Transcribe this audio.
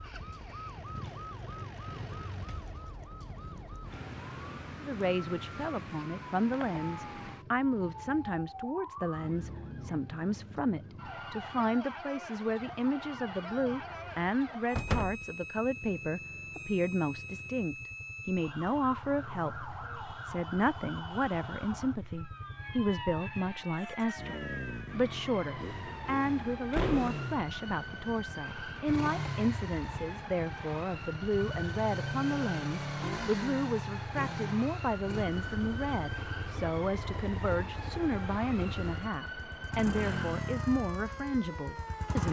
The rays which fell upon it from the lens, I moved sometimes towards the lens, sometimes from it, to find the places where the images of the blue and red parts of the colored paper appeared most distinct. He made no offer of help, said nothing whatever in sympathy. He was built much like Esther, but shorter, and with a little more flesh about the torso. In like incidences, therefore, of the blue and red upon the lens, the blue was refracted more by the lens than the red, so as to converge sooner by 1.5 inches, and therefore is more refrangible.